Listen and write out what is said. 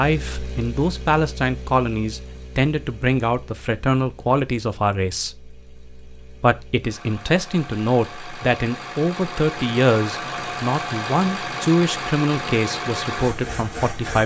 Life in those Palestine colonies tended to bring out the fraternal qualities of our race. But it is interesting to note that in over 30 years, not one Jewish criminal case was reported from 45